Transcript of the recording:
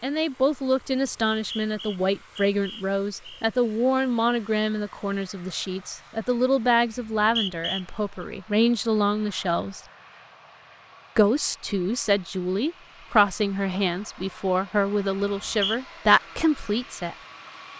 and they both looked in astonishment at the white fragrant rose, at the worn monogram in the corners of the sheets, at the little bags of lavender and potpourri ranged along the shelves. "Ghosts, too," said Julie, crossing her hands before her with a little shiver. "That completes it."